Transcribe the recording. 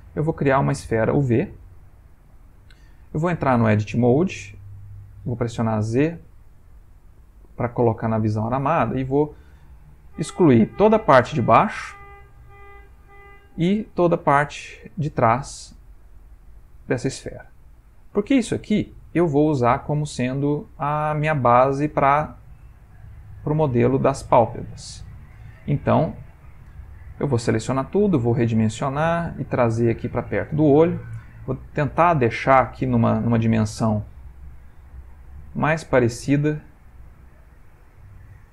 Eu vou criar uma esfera UV. Eu vou entrar no Edit Mode, vou pressionar Z para colocar na visão aramada e vou excluir toda a parte de baixo e toda a parte de trás dessa esfera. Porque isso aqui eu vou usar como sendo a minha base para o modelo das pálpebras. Então, eu vou selecionar tudo, vou redimensionar e trazer aqui para perto do olho. Vou tentar deixar aqui numa dimensão mais parecida